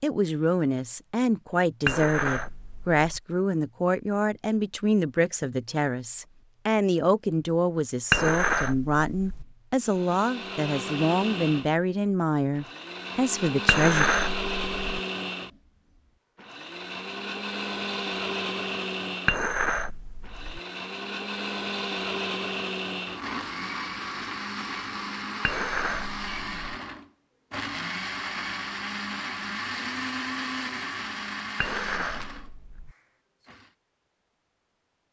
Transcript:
It was ruinous and quite deserted. Grass grew in the courtyard and between the bricks of the terrace, and the oaken door was as soft and rotten as a log that has long been buried in mire. As for the treasure,